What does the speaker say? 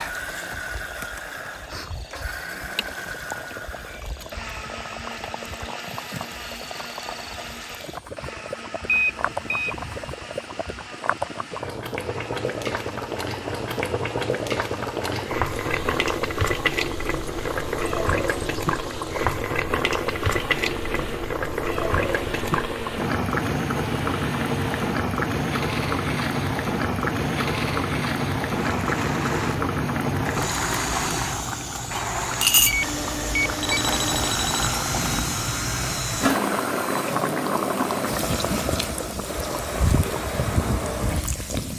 (no speech)